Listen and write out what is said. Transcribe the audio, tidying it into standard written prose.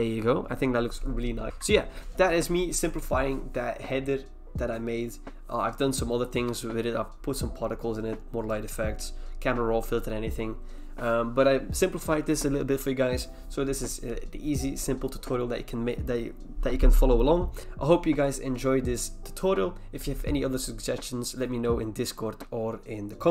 There you go. I think that looks really nice. So yeah, that is me simplifying that header that I made. I've done some other things with it. I've put some particles in it, more light effects, camera raw filter, anything. But I simplified this a little bit for you guys. So this is the easy, simple tutorial that you can make, that you can follow along. I hope you guys enjoyed this tutorial. If you have any other suggestions, let me know in Discord or in the comments.